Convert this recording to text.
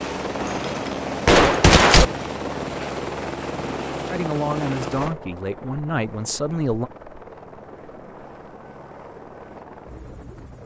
Riding along on his donkey late one night when suddenly a